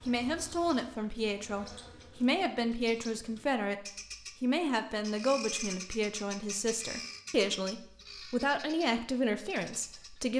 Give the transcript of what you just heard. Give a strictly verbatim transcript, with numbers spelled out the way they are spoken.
He may have stolen it from Pietro. He may have been Pietro's confederate. He may have been the go-between of Pietro and his sister. Occasionally, without any active interference, to give